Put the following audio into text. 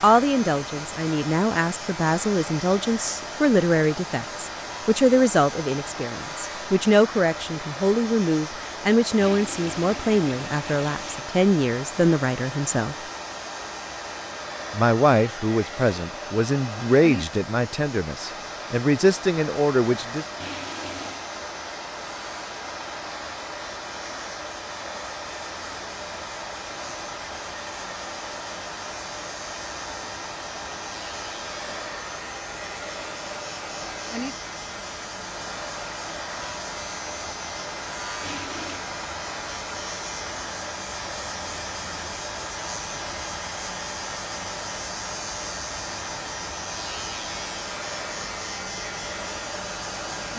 all the indulgence I need now ask for Basil is indulgence for literary defects, which are the result of inexperience, which no correction can wholly remove, and which no one sees more plainly after a lapse of 10 years than the writer himself. My wife, who was present, was enraged at my tenderness, and resisting an order which